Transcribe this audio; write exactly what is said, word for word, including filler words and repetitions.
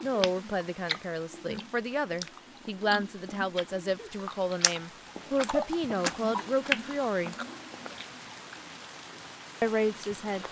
No, replied the Count carelessly. For the other. He glanced at the tablets as if to recall the name. For Peppino, called Roccapriori. I raised his head.